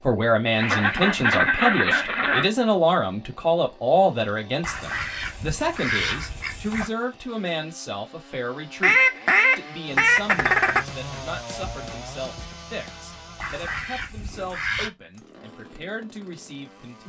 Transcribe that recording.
For where a man's intentions are published, it is an alarum to call up all that are against them. The second is, to reserve to a man's self a fair retreat, it be in some matters that have not suffered themselves to fix, that have kept themselves open, and prepared to receive contagion.